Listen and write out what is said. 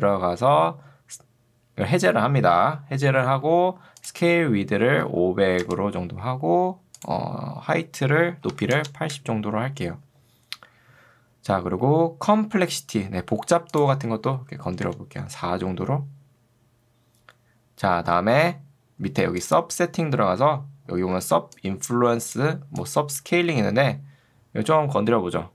들어가서 해제를 합니다. 해제를 하고 스케일 위드를 500으로 정도 하고 하이트를 높이를 80 정도로 할게요. 자, 그리고 컴플렉시티, 복잡도 같은 것도 이렇게 건드려 볼게요. 4 정도로. 자, 다음에 밑에 여기 섭 세팅 들어가서 여기 보면 섭 인플루언스, 섭 스케일링 있는데 이거 좀 건드려 보죠.